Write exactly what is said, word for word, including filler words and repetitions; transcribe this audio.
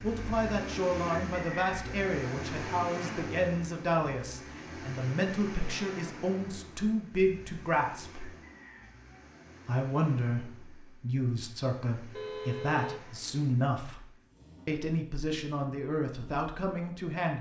Multiply that shoreline by the vast area which had housed the Gens of Dalis, and the mental picture is almost too big to grasp. "I wonder," mused Sarka, "if that is soon enough. Any position on the Earth without coming to hand